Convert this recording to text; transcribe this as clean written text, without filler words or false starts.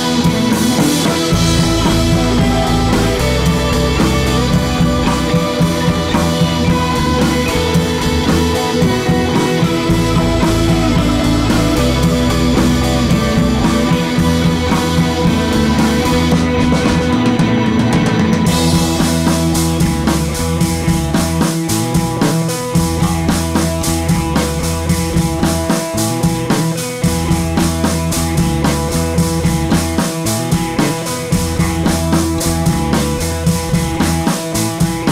(no speech)